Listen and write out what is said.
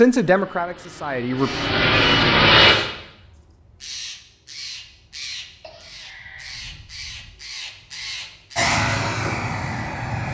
Since a democratic society